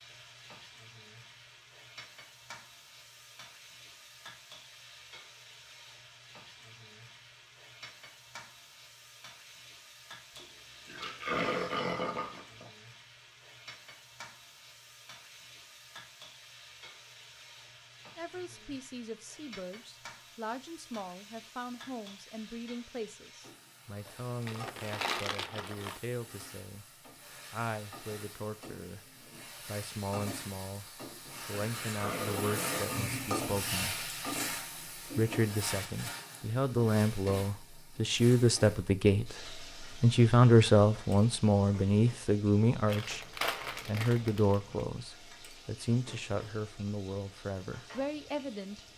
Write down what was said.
Several species of seabirds, large and small, have found homes and breeding places. My tongue has but a heavier tale to say. I play the torturer, by small and small, to lengthen out the words that must be spoken. Richard II. He held the lamp low, to shew the step of the gate, and she found herself once more beneath the gloomy arch, and heard the door close, that seemed to shut her from the world forever. Very evident